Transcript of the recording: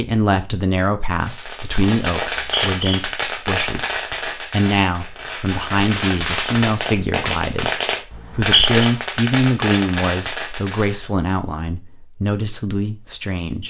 and left to the narrow pass between the oaks were dense bushes, and now, from behind these a female figure glided, whose appearance even in the gloom was, though graceful in outline, noticeably strange.